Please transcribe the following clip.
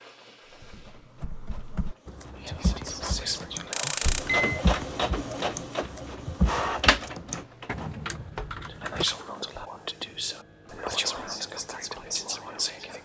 Yeah, these are so desperate, you know? And I shall not allow him to do so. But your eyes go straight to me since I won't say anything